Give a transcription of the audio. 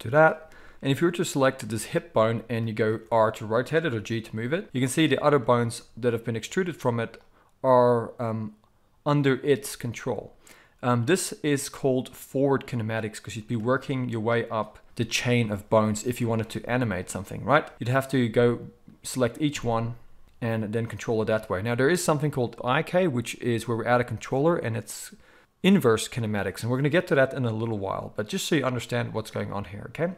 Do that. And if you were to select this hip bone and you go R to rotate it or G to move it, you can see the other bones that have been extruded from it are under its control. This is called forward kinematics because you'd be working your way up the chain of bones if you wanted to animate something, right? You'd have to go select each one and then control it that way. Now there is something called IK, which is where we add a controller, and it's inverse kinematics, and we're going to get to that in a little while, but just so you understand what's going on here, okay?